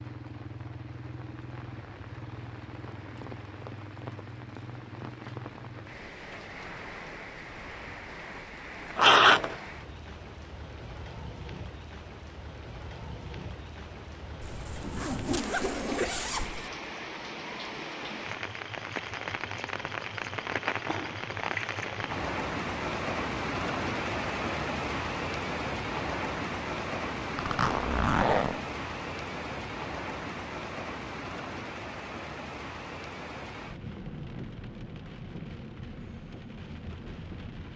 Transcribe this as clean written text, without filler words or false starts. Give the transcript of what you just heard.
(no speech)